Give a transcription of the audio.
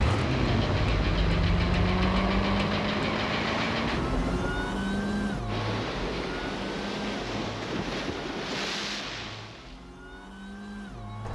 (no speech)